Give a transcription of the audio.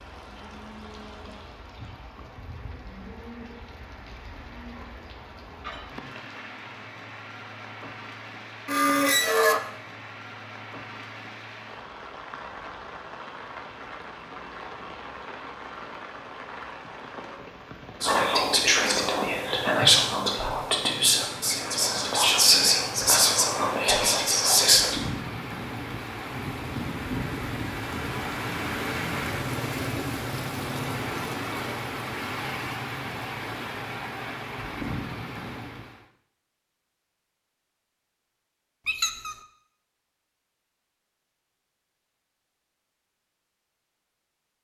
I shall not allow to do so.